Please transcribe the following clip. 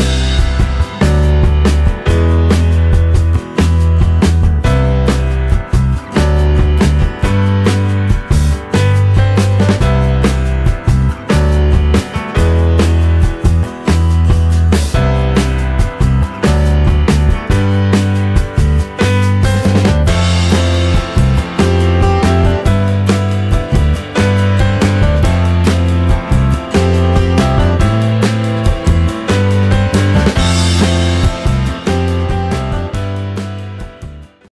(no speech)